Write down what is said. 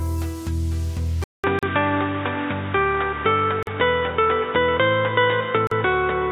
(no speech)